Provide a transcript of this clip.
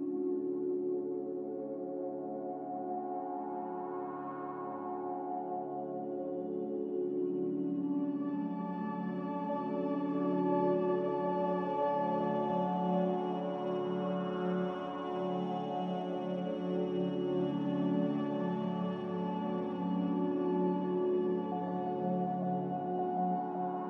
(no speech)